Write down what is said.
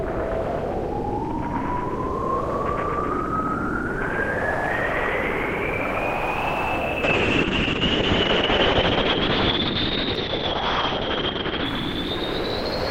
(no speech)